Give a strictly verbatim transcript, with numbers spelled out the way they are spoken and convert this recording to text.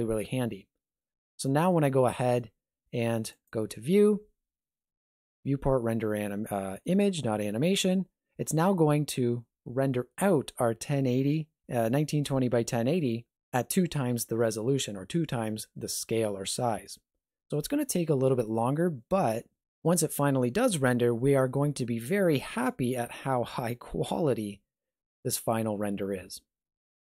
really handy. So now when I go ahead and go to view, viewport render anim uh, image, not animation, it's now going to render out our ten eighty, uh, nineteen twenty by ten eighty at two times the resolution or two times the scale or size. So it's going to take a little bit longer, but once it finally does render, we are going to be very happy at how high quality this final render is.